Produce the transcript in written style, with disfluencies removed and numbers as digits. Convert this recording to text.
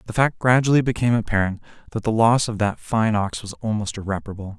The fact gradually became apparent that the loss of that fine ox was almost irreparable.